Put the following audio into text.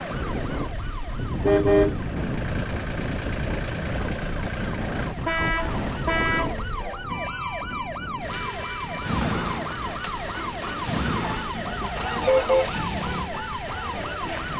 (no speech)